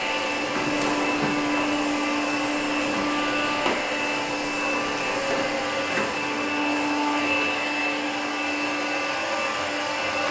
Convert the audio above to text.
(no speech)